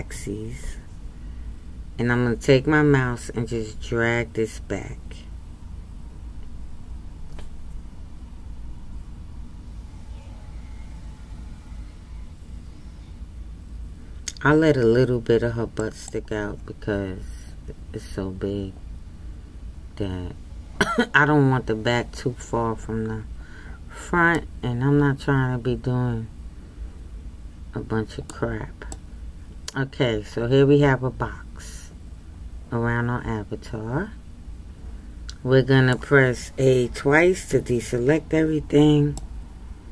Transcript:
axes. And I'm going to take my mouse and just drag this back. I let a little bit of her butt stick out because it's so big that I don't want the back too far from the front, and I'm not trying to be doing a bunch of crap. Okay, so here we have a box around our avatar. We're gonna press A twice to deselect everything.